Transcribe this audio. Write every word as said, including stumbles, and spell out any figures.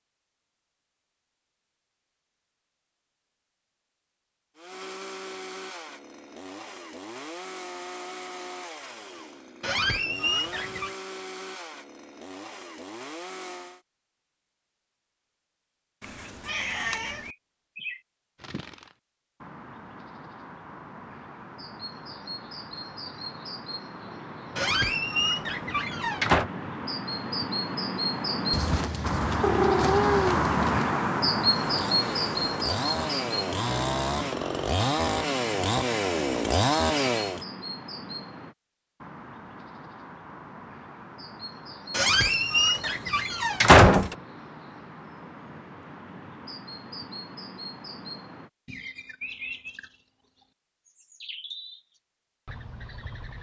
(no speech)